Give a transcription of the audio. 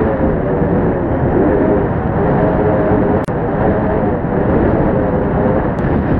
(no speech)